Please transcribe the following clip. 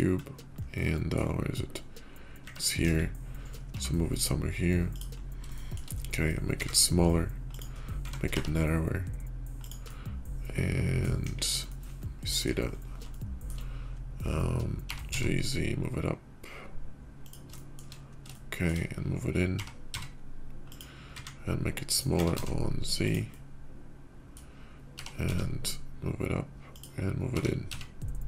cube, and where is it? It's here. So move it somewhere here. Okay, make it smaller, make it narrower, and you see that. GZ, move it up. Okay, and move it in, and make it smaller on Z, and move it up and move it in.